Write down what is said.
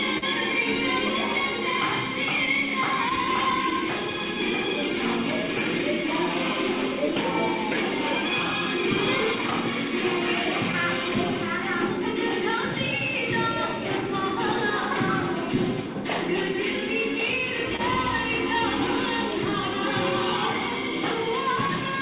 (no speech)